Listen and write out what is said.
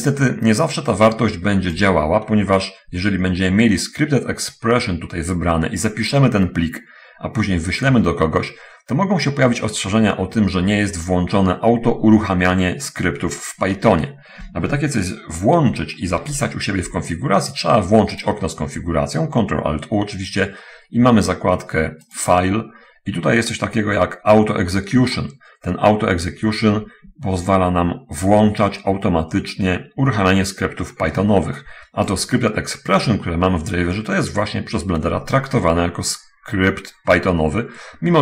Niestety nie zawsze ta wartość będzie działała, ponieważ jeżeli będziemy mieli scripted expression tutaj wybrane i zapiszemy ten plik, a później wyślemy do kogoś, to mogą się pojawić ostrzeżenia o tym, że nie jest włączone auto-uruchamianie skryptów w Pythonie. Aby takie coś włączyć i zapisać u siebie w konfiguracji, trzeba włączyć okno z konfiguracją, Ctrl-Alt-U oczywiście, i mamy zakładkę File i tutaj jest coś takiego jak Auto-Execution. Ten Auto-Execution pozwala nam włączać automatycznie uruchamianie skryptów Pythonowych. A to Scripted Expression, które mamy w driverze, to jest właśnie przez Blendera traktowane jako skrypt Pythonowy, mimo